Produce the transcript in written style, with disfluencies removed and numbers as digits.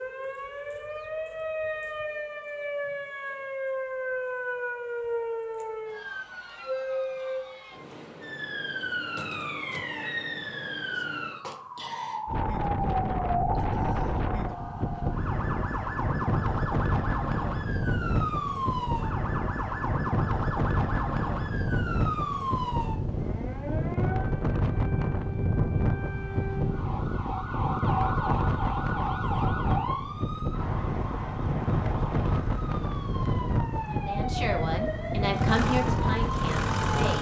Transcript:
I'm Nan Sherwood, and I've come here to Pine Camp today